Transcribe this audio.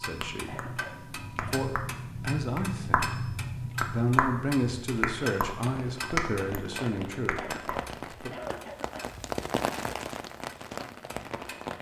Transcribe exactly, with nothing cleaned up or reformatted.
said she. For, as I think, thou now bringest to the search eyes quicker in discerning truth.